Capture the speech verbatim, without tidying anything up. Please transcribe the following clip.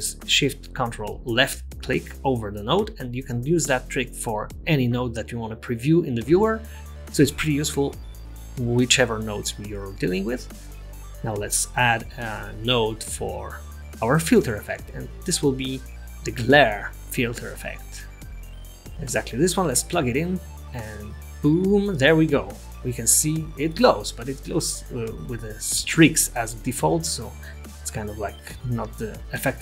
Shift Control left click over the node, and you can use that trick for any node that you want to preview in the viewer. So it's pretty useful whichever nodes you're dealing with. Now let's add a node for our filter effect, and this will be the glare filter effect. Exactly this one. Let's plug it in, and boom, there we go. We can see it glows, but it glows uh, with the streaks as default, so it's kind of like not the effect